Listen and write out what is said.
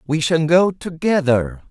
We shall go together.